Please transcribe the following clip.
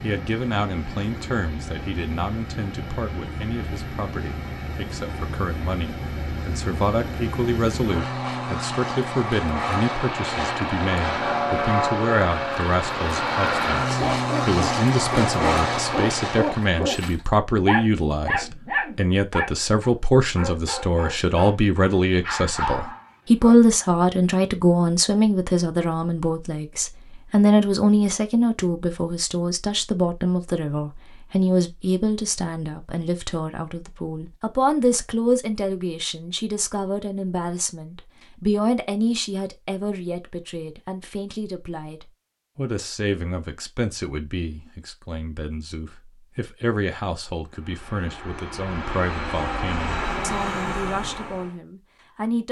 He had given out in plain terms that he did not intend to part with any of his property, except for current money, and Servadac, equally resolute, had strictly forbidden any purchases to be made, hoping to wear out the rascal's obstinacy. It was indispensable that the space at their command should be properly utilized, and yet that the several portions of the store should all be readily accessible. He pulled this hard and tried to go on swimming with his other arm and both legs, and then it was only a second or two before his toes touched the bottom of the river, and he was able to stand up and lift her out of the pool. Upon this close interrogation, she discovered an embarrassment beyond any she had ever yet betrayed, and faintly replied, "What a saving of expense it would be," exclaimed Ben Zoof, "if every household could be furnished with its own private volcano." He rushed upon him, and he